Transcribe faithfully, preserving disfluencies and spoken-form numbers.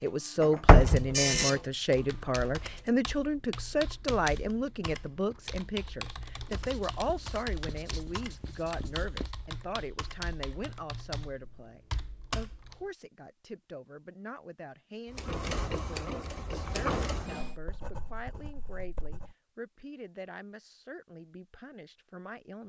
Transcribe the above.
It was so pleasant in Aunt Martha's shaded parlor, and the children took such delight in looking at the books and pictures, that they were all sorry when Aunt Louise got nervous and thought it was time they went off somewhere to play. Of course it got tipped over, but not without hand-shaking and spoons. Meredith's outburst, but quietly and gravely repeated that I must certainly be punished for my illness.